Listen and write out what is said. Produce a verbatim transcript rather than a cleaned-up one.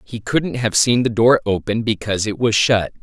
He couldn't have seen the door open because it was shut.